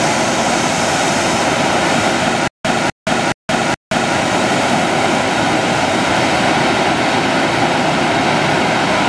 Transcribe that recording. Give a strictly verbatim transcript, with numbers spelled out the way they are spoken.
(no speech)